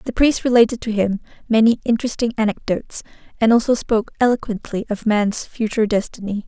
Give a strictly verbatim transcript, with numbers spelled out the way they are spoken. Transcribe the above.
The priest related to him many interesting anecdotes, and also spoke eloquently of man's future destiny.